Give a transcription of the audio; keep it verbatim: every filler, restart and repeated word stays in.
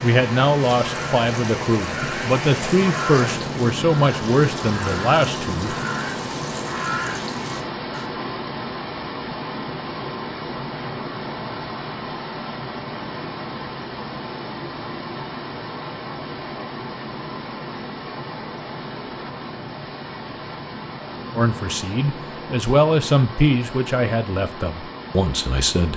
We had now lost five of the crew, but the three first were so much worse than the last two. Corn for seed, as well as some peas which I had left them. Once, and I said,